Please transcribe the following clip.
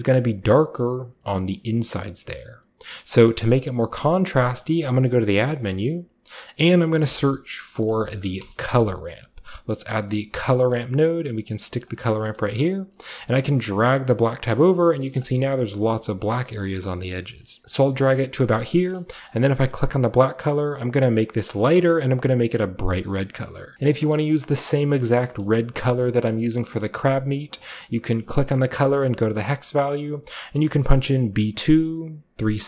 going to be darker on the insides there. So to make it more contrasty, I'm going to go to the Add menu, and I'm going to search for the color ramp. Let's add the color ramp node, and we can stick the color ramp right here. And I can drag the black tab over, and you can see now there's lots of black areas on the edges. So I'll drag it to about here. And then if I click on the black color, I'm going to make this lighter, and I'm going to make it a bright red color. And if you want to use the same exact red color that I'm using for the crab meat, you can click on the color and go to the hex value, and you can punch in B2, 3